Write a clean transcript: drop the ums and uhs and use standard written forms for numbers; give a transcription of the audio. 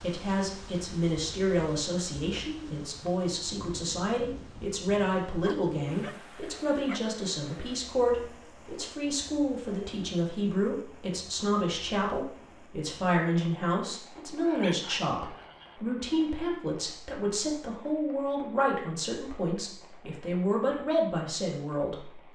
It has its ministerial association, its boys' secret society, its red-eyed political gang, its grubby justice of the peace court, its free school for the teaching of Hebrew, its snobbish chapel, its fire engine house, its milliner's shop, routine pamphlets that would set the whole world right on certain points if they were but read by said world.